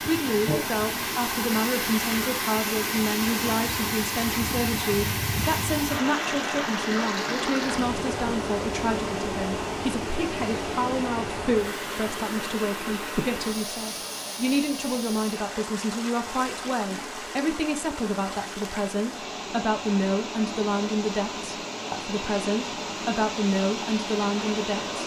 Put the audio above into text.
Ridley felt, after the manner of contented, hard-working men whose lives had been spent in servitude, that sense of natural fitness in life which made his master's downfall a tragedy to him. "He's a pig-headed, foul-mouthed fool," burst out Mr. Wakem. "Forget it," he said. "You needn't trouble your mind about business until you are quite well. Everything is settled about that for the present. About the mill and the land and the debts. That for the present. About the mill and the land and the debts.